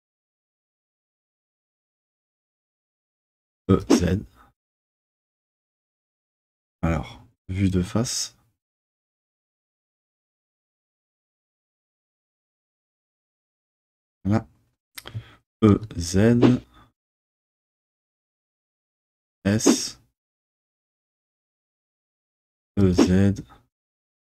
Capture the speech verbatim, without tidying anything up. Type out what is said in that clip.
E Z. Alors, vue de face. Voilà. E Z. S. E Z.